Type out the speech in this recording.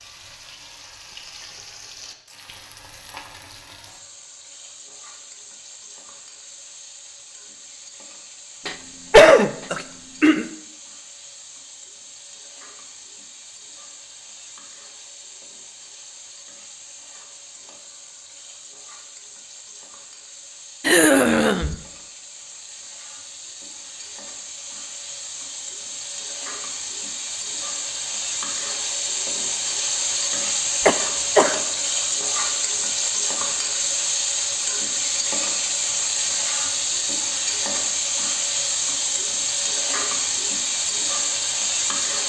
(no speech)